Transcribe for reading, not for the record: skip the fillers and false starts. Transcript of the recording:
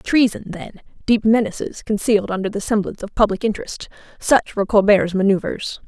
Treason, then. Deep menaces concealed under the semblance of public interest. Such were Colbert's maneuvers.